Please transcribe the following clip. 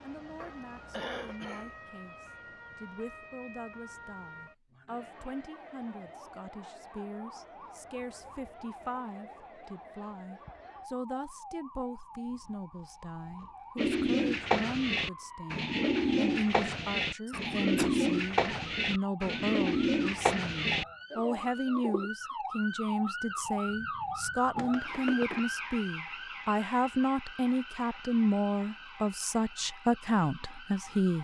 And the Lord Maxwell in like case did with Earl Douglas die. Of 20,000 Scottish spears, scarce 55 did fly. So thus did both these nobles die, whose courage none could stand. An English archer then deceived, the noble Earl was slain. O heavy news, King James did say, Scotland can witness be. I have not any captain more of such account as he.